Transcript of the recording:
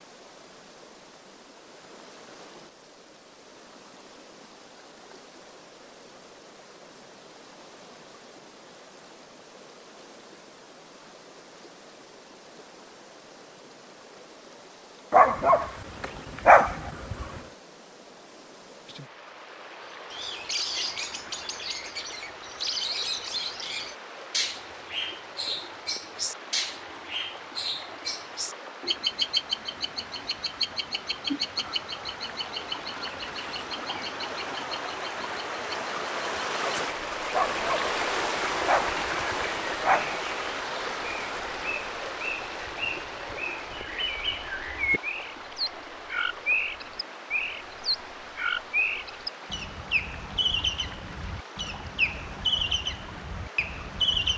(no speech)